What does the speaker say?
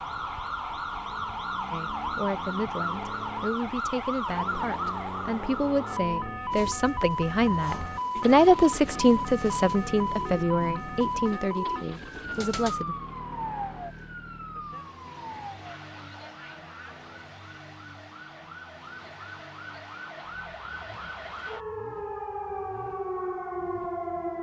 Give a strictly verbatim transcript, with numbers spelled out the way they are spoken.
or at the Midland, it would be taken in bad part, and people would say, there's something behind that. The night of the sixteenth to the seventeenth of February, eighteen thirty-three, was a blessed